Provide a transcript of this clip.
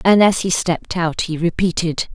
and as he stepped out he repeated,